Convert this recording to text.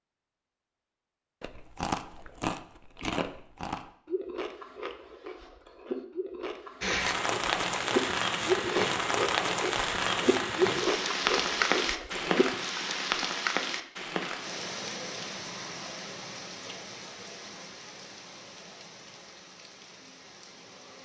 (no speech)